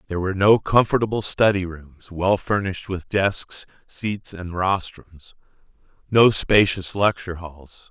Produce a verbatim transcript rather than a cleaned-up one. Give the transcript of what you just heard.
There were no comfortable study rooms, well furnished with desks, seats, and rostrums. No spacious lecture halls.